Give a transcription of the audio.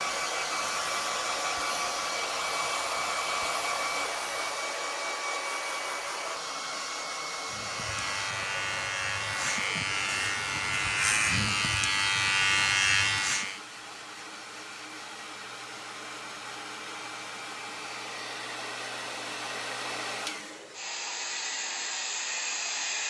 (no speech)